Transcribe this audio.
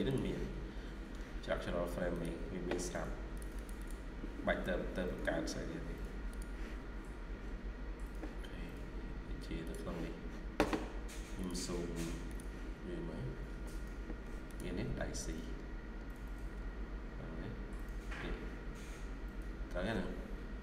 នឹងមានdirectional frame នេះវាមានស្រាប់បាច់ទៅកើតស្អីទៀតនេះអូខេជាទៅក្នុងនេះខ្ញុំសូមវាមើលមាននេះដៃ C ហ្នឹងនេះត្រូវទេ